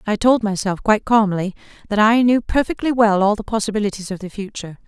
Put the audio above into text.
I told myself quite calmly that I knew perfectly well all the possibilities of the future.